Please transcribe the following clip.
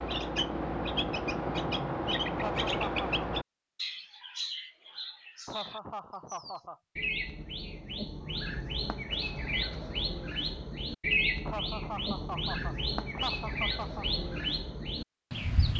(no speech)